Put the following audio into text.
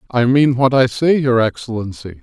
I mean what I say, Your Excellency.